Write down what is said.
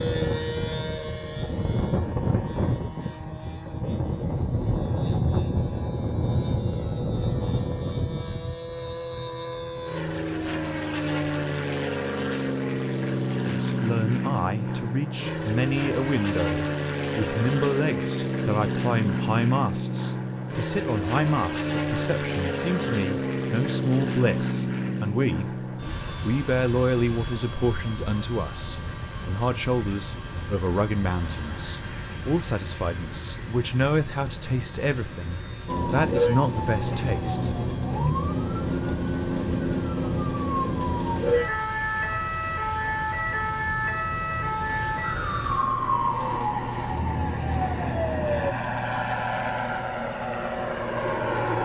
Learn I to reach many a window, with nimble legs that I climb high masts. To sit on high masts of perception seemed to me no small bliss, and we bear loyally what is apportioned unto us, on hard shoulders over rugged mountains. All satisfiedness, which knoweth how to taste everything, that is not the best taste.